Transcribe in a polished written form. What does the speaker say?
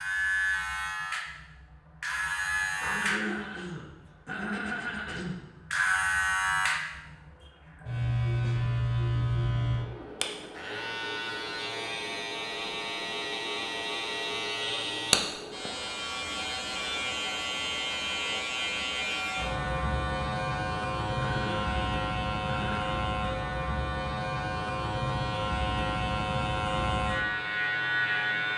(no speech)